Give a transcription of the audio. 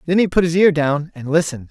Then he put his ear down and listened.